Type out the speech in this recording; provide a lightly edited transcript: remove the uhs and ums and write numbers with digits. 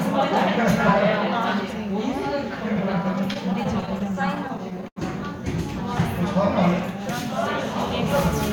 (no speech)